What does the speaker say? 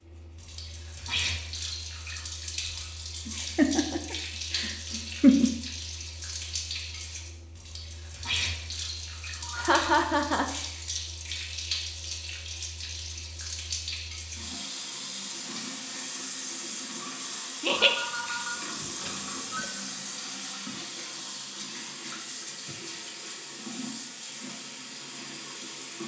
(no speech)